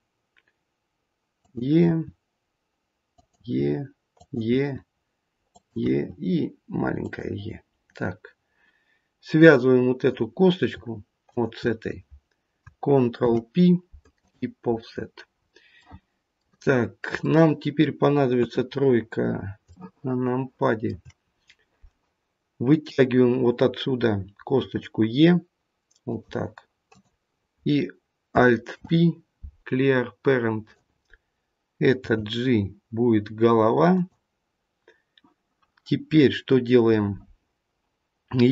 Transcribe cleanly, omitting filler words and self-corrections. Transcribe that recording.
Е и маленькая Е. Так. Связываем вот эту косточку вот с этой. Ctrl-P и Offset. Так, нам теперь понадобится тройка на нампаде. Вытягиваем вот отсюда косточку Е. Вот так. И Alt-P, Clear Parent. Это G будет голова. Теперь что делаем?